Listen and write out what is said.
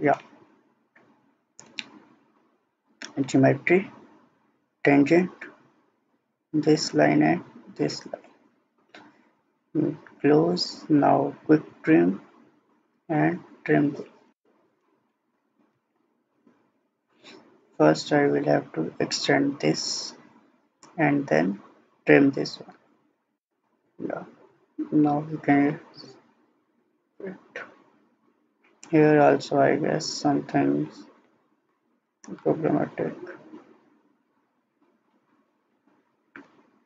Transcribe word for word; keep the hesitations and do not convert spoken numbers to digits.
yeah, geometry, tangent, this line and this line. Close. Now quick trim and trim. First I will have to extend this and then trim this one. Yeah. Now we can here also I guess something problematic.